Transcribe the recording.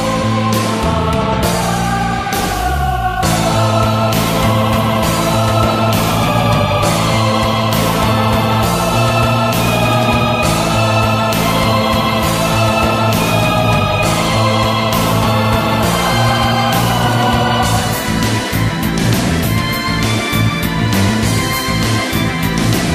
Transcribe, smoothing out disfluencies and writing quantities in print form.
(no speech)